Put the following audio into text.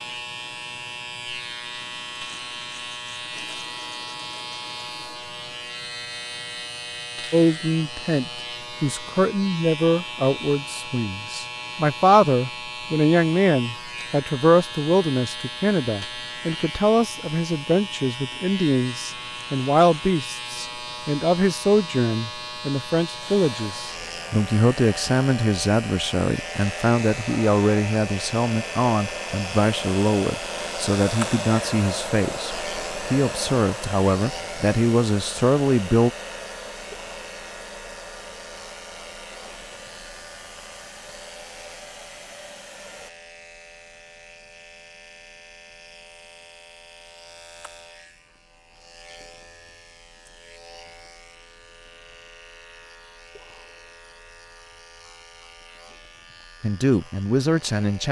O green tent, whose curtain never outward swings. My father, when a young man, had traversed the wilderness to Canada, and could tell us of his adventures with Indians and wild beasts, and of his sojourn in the French villages. Don Quixote examined his adversary, and found that he already had his helmet on and visor lowered, so that he could not see his face. He observed, however, that he was a sturdily built Hindu, and wizards and enchanters